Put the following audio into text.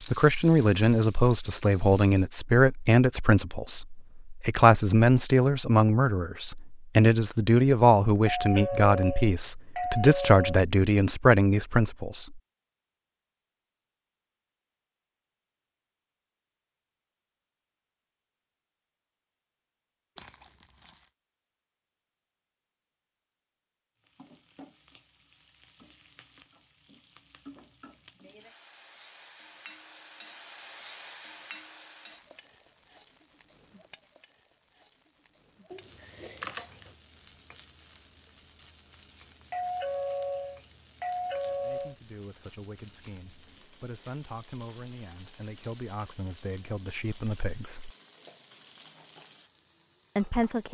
The Christian religion is opposed to slaveholding in its spirit and its principles. It classes men stealers among murderers, and it is the duty of all who wish to meet God in peace to discharge that duty in spreading these principles. With such a wicked scheme, but his son talked him over in the end, and they killed the oxen as they had killed the sheep and the pigs. And pencil